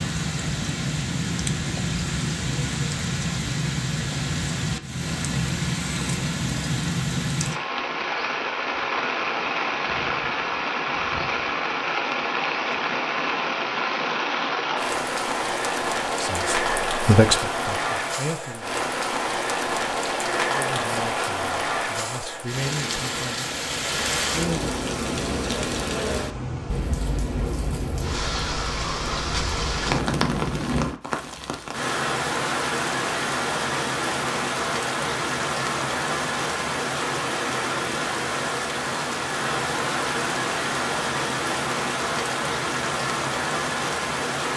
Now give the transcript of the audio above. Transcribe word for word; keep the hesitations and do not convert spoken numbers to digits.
With expectation.